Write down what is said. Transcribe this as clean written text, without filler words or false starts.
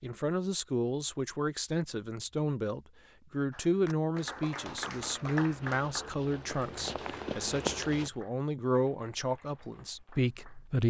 In front of the schools, which were extensive and stone-built, grew 2 enormous beeches with smooth mouse-colored trunks, as such trees will only grow on chalk uplands. Speak, but